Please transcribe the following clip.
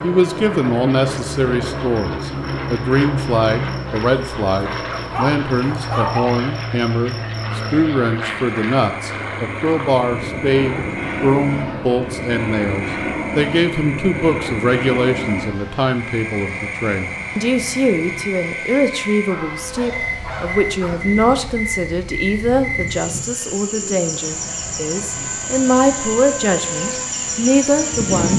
He was given all necessary stores: a green flag, a red flag, lanterns, a horn, hammer, screw wrench for the nuts, a crowbar, spade, broom, bolts, and nails. They gave him 2 books of regulations and the timetable of the train. Reduce you to an irretrievable step of which you have not considered either the justice or the danger is, in my poor judgment, neither the one